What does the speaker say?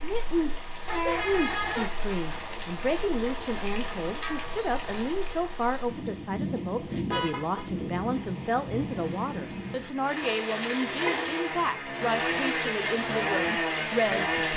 Mittens! Mittens! He screamed, and breaking loose from Anne's hold, he stood up and leaned so far over the side of the boat that he lost his balance and fell into the water. The Thénardier woman did, in fact, rush hastily into the room, red,